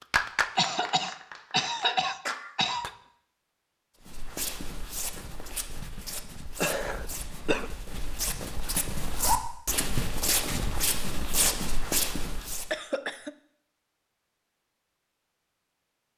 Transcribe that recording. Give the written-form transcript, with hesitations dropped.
(no speech)